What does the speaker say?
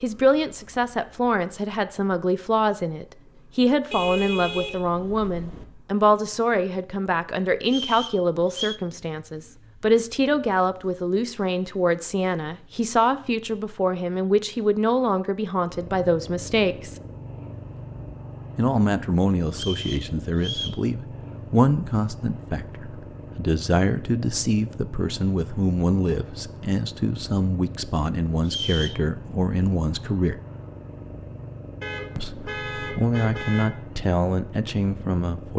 His brilliant success at Florence had had some ugly flaws in it. He had fallen in love with the wrong woman, and Baldassare had come back under incalculable circumstances. But as Tito galloped with a loose rein towards Siena, he saw a future before him in which he would no longer be haunted by those mistakes. In all matrimonial associations there is, I believe, one constant factor, a desire to deceive the person with whom one lives as to some weak spot in one's character or in one's career. Only I cannot tell an etching from a